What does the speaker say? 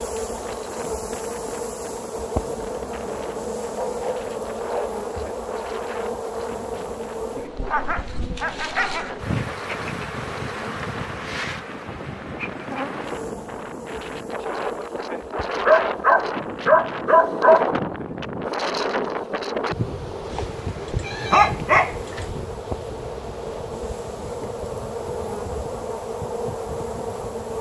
(no speech)